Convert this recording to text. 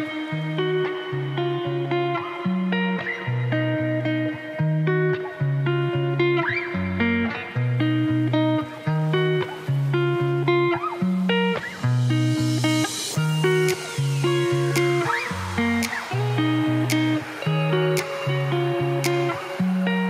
(no speech)